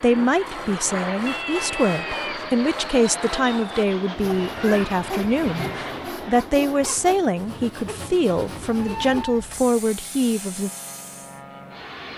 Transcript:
They might be sailing eastward, in which case the time of day would be late afternoon. That they were sailing he could feel from the gentle forward heave of the